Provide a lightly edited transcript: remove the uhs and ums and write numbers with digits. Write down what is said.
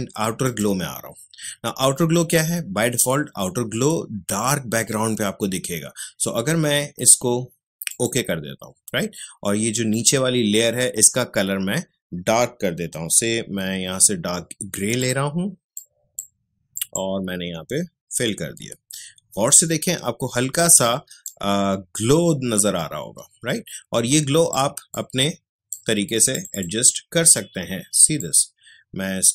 Outer glow में आ रहा हूँ ना। आउटर ग्लो क्या है? By default outer glow dark background पे आपको दिखेगा। सो अगर मैं इसको ओके कर देता हूँ, राइट, और ये जो नीचे वाली लेयर है इसका कलर मैं डार्क कर देता हूँ। से मैं यहाँ से डार्क ग्रे ले रहा हूँ और मैंने यहाँ पे फिल कर दिया। गौर से देखें, आपको हल्का सा ग्लो नजर आ रहा होगा, राइट, और ये ग्लो आप अपने तरीके से एडजस्ट कर सकते हैं। सी दिस, मैं